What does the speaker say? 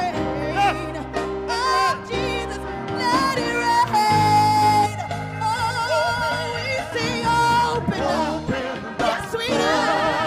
(no speech)